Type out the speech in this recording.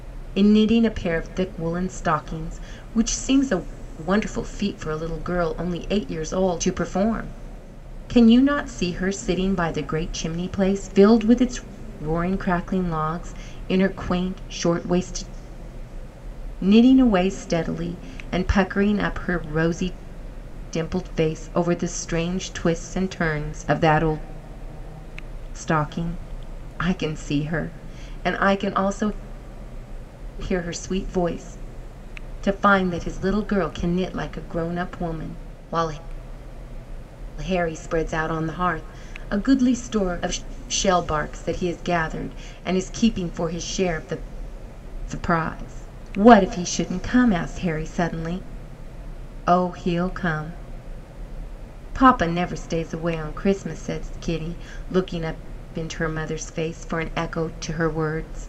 In knitting a pair of thick woollen stockings, which seems a wonderful feat for a little girl only 8 years old to perform. Can you not see her sitting by the great chimney place, filled with its roaring, crackling logs, in her quaint, short-waisted, knitting away steadily, and puckering up her rosy, dimpled face over the strange twists and turns of that old stocking? I can see her, and I can also hear her sweet voice. To find that his little girl can knit like a grown-up woman, while Harry spreads out on the hearth a goodly store of shell barks that he has gathered and is keeping for his share of the prize. "What if he shouldn't come?" asked Harry suddenly. "Oh, he'll come. Papa never stays away on Christmas," said Kitty, looking up into her mother's face for an echo to her words.